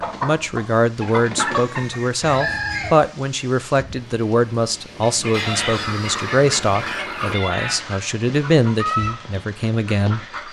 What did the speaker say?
much regard the word spoken to herself, but when she reflected that a word must also have been spoken to Mr. Greystock, otherwise how should it have been that he never came again,